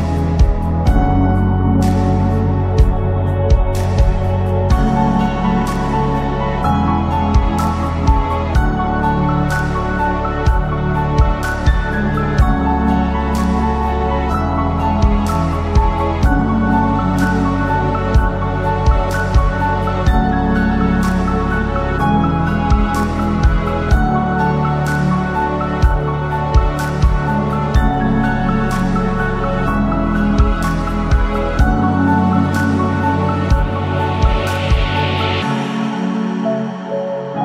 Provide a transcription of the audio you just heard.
(no speech)